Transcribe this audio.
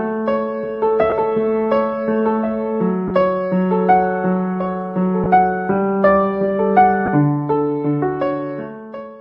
(no speech)